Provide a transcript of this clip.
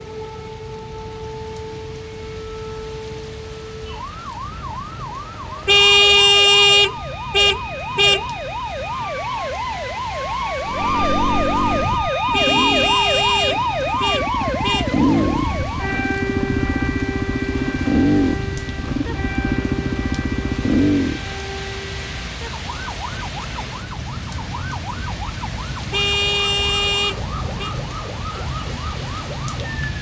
(no speech)